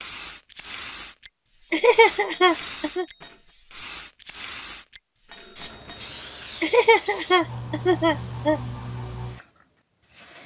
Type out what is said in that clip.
(no speech)